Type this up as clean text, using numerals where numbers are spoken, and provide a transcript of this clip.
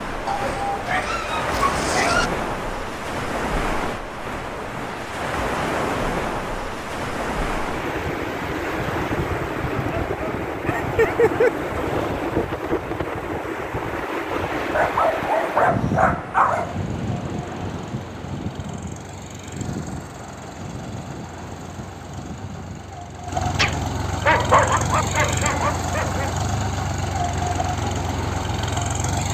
(no speech)